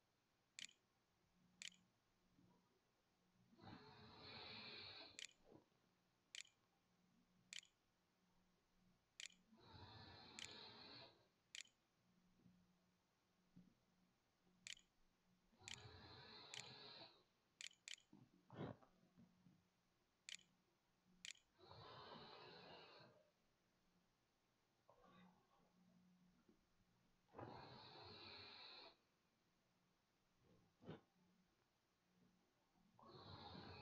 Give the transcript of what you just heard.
(no speech)